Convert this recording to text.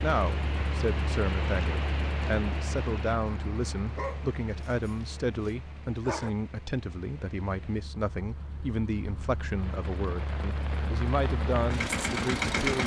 "Now," said Sir Nathaniel, and settled down to listen, looking at Adam steadily and listening attentively that he might miss nothing, even the inflection of a word, as he might have done the great superior